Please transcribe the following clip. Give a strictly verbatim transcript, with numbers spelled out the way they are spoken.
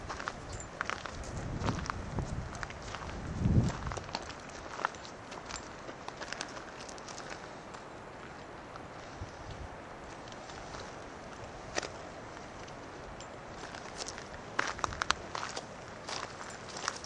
(no speech)